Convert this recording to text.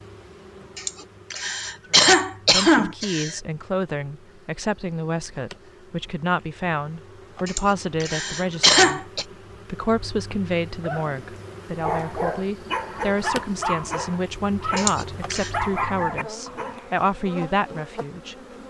Empty keys and clothing, excepting the waistcoat, which could not be found, were deposited at the registry. The corpse was conveyed to the morgue, said Albert coldly. There are circumstances in which one cannot, except through cowardice. I offer you that refuge.